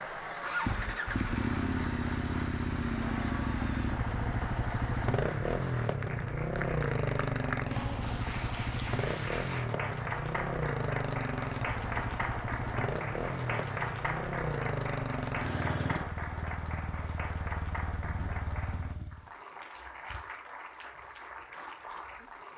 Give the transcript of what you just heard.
(no speech)